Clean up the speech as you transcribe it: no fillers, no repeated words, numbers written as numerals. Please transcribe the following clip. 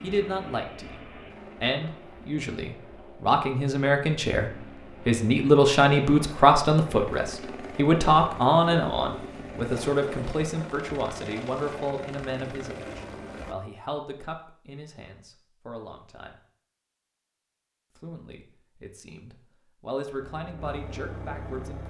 He did not like tea, and, usually, rocking his American chair, his neat little shiny boots crossed on the footrest, he would talk on and on, with a sort of complacent virtuosity wonderful in a man of his age, while he held the cup in his hands for a long time. Fluently, it seemed, while his reclining body jerked backwards and